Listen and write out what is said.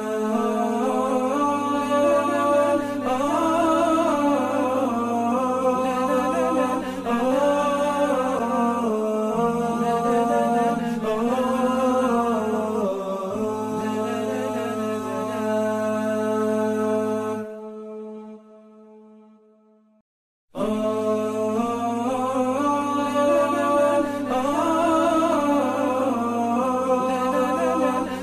(no speech)